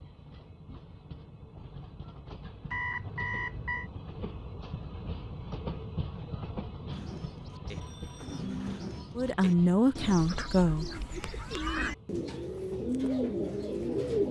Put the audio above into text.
Would on no account go.